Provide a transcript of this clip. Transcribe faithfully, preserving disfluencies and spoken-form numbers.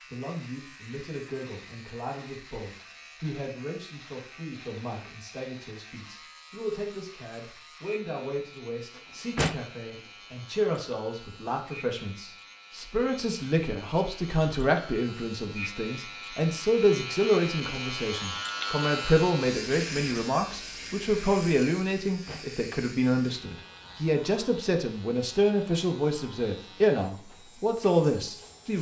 The long youth emitted a gurgle and collided with Bull, who had wrenched himself free from Mike and staggered to his feet. "We will take this cab, wend our way to the west, seek a cafe, and cheer ourselves with light refreshments. Spirituous liquor helps to counteract the influence of these things, and so does exhilarating conversation." Comrade Prebble made a great many remarks, which were probably illuminating if they could have been understood. He had just upset him when a stern official voice observed, "Here now, what's all this?"